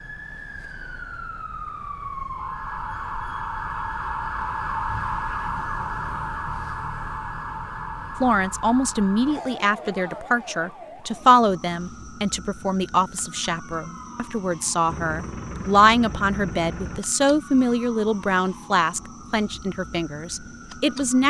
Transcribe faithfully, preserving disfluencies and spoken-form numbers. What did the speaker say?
Florence almost immediately after their departure to follow them and to perform the office of chaperone. Afterwards saw her lying upon her bed with the so familiar little brown flask clenched in her fingers. It was now